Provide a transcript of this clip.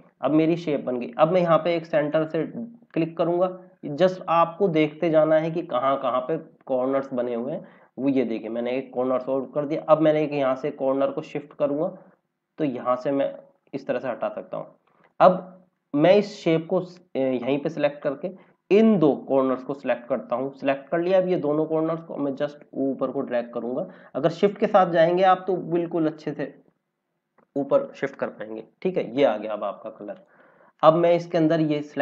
अब मेरी शेप बन गई। अब मैं यहाँ पे एक सेंटर से क्लिक करूंगा, जस्ट आपको देखते जाना है कि कहाँ कहाँ पे कॉर्नर्स बने हुए हैं। वो ये देखिए मैंने एक कॉर्नर सॉल्व कर दिया। अब मैंने एक यहाँ से कॉर्नर को शिफ्ट करूंगा तो यहाँ से मैं इस तरह से हटा सकता हूँ। अब मैं इस शेप को यहीं पे सिलेक्ट करके इन दो कॉर्नर्स को सिलेक्ट करता हूँ। सिलेक्ट कर लिया अब ये दोनों कॉर्नर्स को मैं जस्ट ऊपर को ड्रैग करूंगा। अगर शिफ्ट के साथ जाएंगे आप तो बिल्कुल अच्छे से ऊपर शिफ्ट कर पाएंगे। ठीक है, ये आ गया अब आपका कलर। अब मैं इसके अंदर ये